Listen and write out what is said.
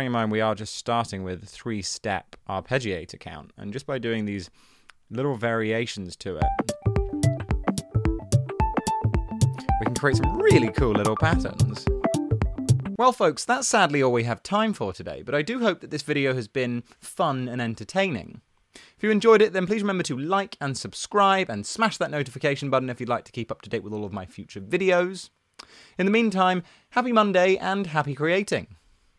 in mind, we are just starting with a 3-step arpeggiator count, and just by doing these little variations to it, we can create some really cool little patterns. Well folks, that's sadly all we have time for today, but I do hope that this video has been fun and entertaining. If you enjoyed it, then please remember to like and subscribe and smash that notification button if you'd like to keep up to date with all of my future videos. In the meantime, happy Monday and happy creating!